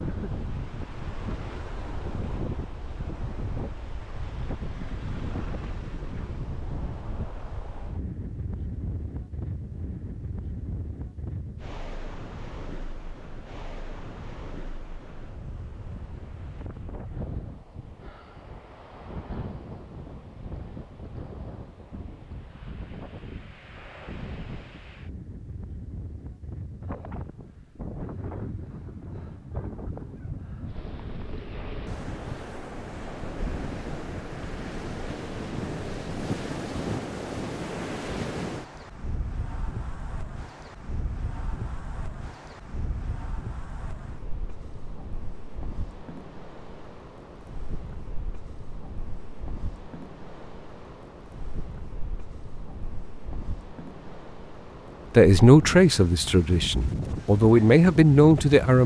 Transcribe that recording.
There is no trace of this tradition, although it may have been known to the Aramaians.